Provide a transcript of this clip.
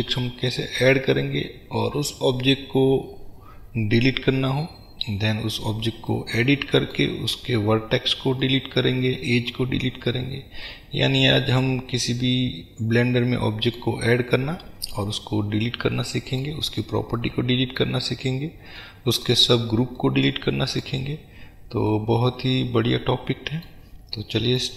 हम कैसे ऐड करेंगे और उस ऑब्जेक्ट को डिलीट करना हो, देन उस ऑब्जेक्ट को एडिट करके उसके वर्टेक्स को डिलीट करेंगे, एज को डिलीट करेंगे। यानी आज हम किसी भी ब्लेंडर में ऑब्जेक्ट को ऐड करना और उसको डिलीट करना सीखेंगे, उसकी प्रॉपर्टी को डिलीट करना सीखेंगे, उसके सब ग्रुप को डिलीट करना सीखेंगे। तो बहुत ही बढ़िया टॉपिक है। तो चलिए